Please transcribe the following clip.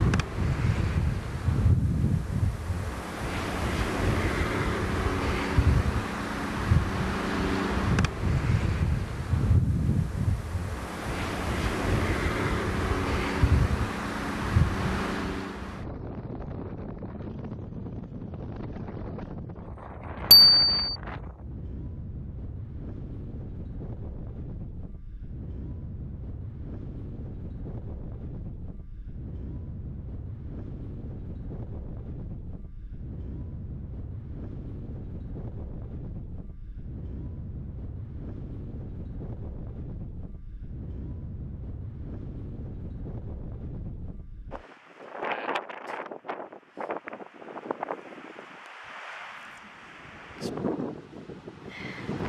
(no speech)